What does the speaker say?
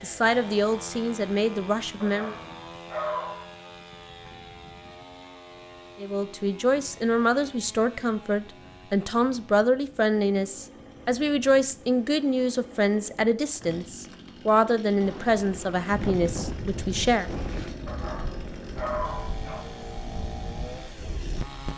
The sight of the old scenes had made the rush of memory. Able to rejoice in her mother's restored comfort and Tom's brotherly friendliness, as we rejoice in good news of friends at a distance, rather than in the presence of a happiness which we share.